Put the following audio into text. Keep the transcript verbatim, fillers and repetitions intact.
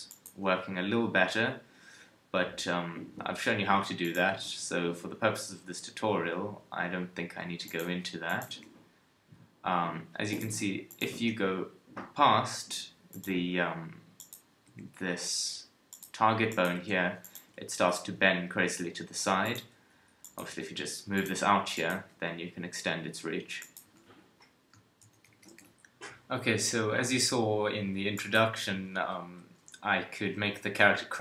working a little better, but um, I've shown you how to do that, so for the purposes of this tutorial I don't think I need to go into that. Um, as you can see, if you go past the um, this target bone here, it starts to bend crazily to the side. Obviously if you just move this out here, then you can extend its reach. Okay, so as you saw in the introduction, um, I could make the character